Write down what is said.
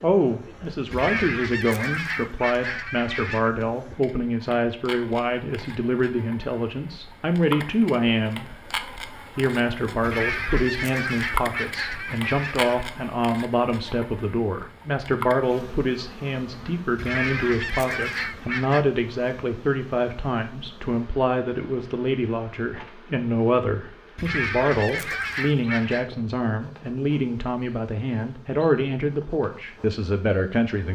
"Oh, Mrs. Rogers is a-going," replied Master Bardell, opening his eyes very wide as he delivered the intelligence. "I'm ready too, I am." Here Master Bardell put his hands in his pockets and jumped off and on the bottom step of the door. Master Bardell put his hands deeper down into his pockets and nodded exactly 35 times to imply that it was the lady lodger and no other. Mrs. Bardell, leaning on Jackson's arm and leading Tommy by the hand, had already entered the porch. "This is a better country than